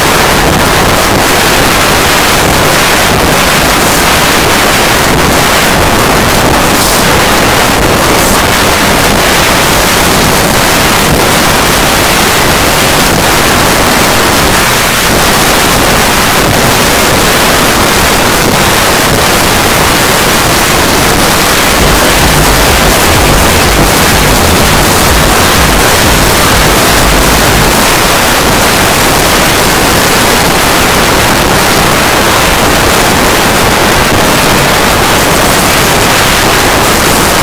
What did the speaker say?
(no speech)